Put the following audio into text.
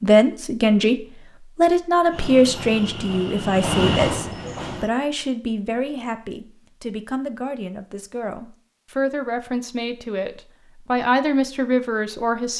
Then, said Genji, let it not appear strange to you if I say this, but I should be very happy to become the guardian of this girl. Further reference made to it by either Mr. Rivers or his